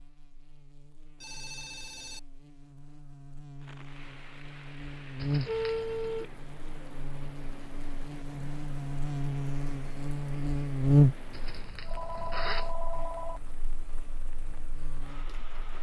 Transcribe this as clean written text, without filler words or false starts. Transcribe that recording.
(no speech)